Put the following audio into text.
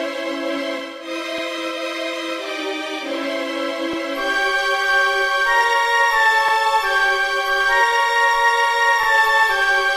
(no speech)